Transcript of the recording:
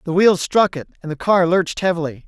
The wheels struck it, and the car lurched heavily.